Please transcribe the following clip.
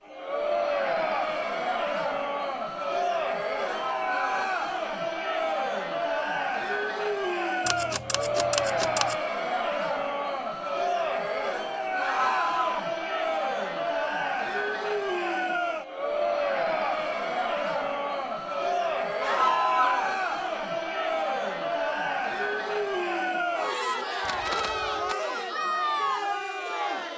(no speech)